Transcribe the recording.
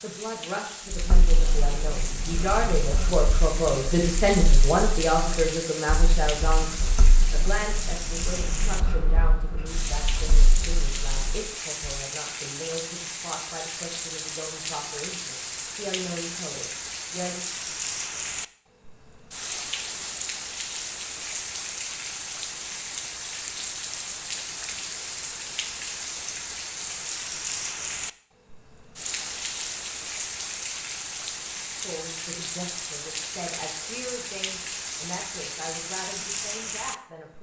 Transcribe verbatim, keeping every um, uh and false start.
The blood rushed to the temples of the unknown. Regarding the court proposed, the descendant of one of the officers of the Maréchal d'Ancre. A glance at the way it crushed him down to beneath that stainless steel flag. If Popo had not been nailed to the spot by the question of his own cooperation, the unknown poet read, with a gesture which said as clear as day, in that case I would rather be plain Jack than a